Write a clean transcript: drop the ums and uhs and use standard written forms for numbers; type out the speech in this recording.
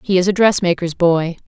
He is a dressmaker's boy.